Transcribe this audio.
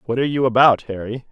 What are you about, Harry?